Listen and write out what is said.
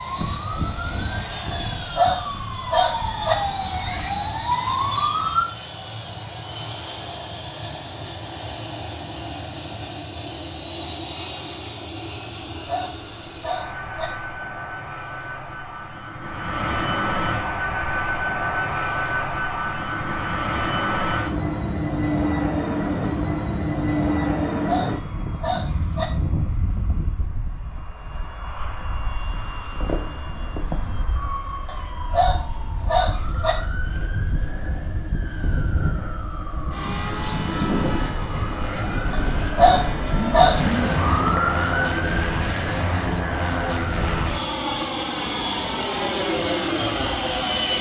(no speech)